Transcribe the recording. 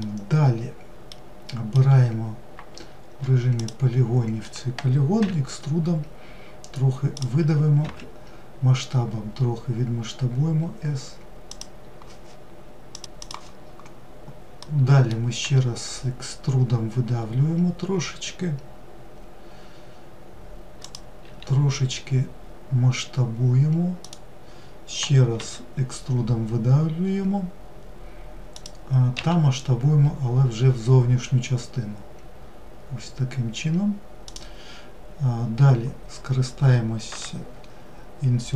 Далі обираємо в режимі полігонів цей полігон, екструдом трохи видавимо, масштабом трохи відмасштабуємо S. Далі ми ще раз екструдом видавлюємо трошечки масштабуємо, ще раз екструдом видавлюємо та масштабуємо, але вже в зовнішню частину. Ось таким чином. Далі скористаємося